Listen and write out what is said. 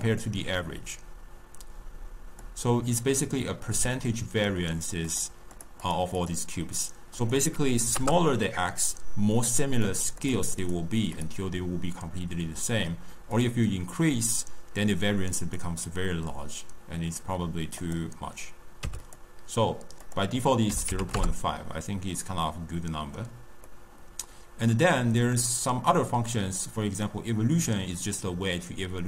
compared to the average. So it's basically a percentage variances of all these cubes. So basically, smaller the x, more similar scales they will be until they will be completely the same. Or if you increase, then the variance becomes very large, and it's probably too much. So by default it's 0.5. I think it's kind of a good number. And then there's some other functions. For example, evolution is just a way to evaluate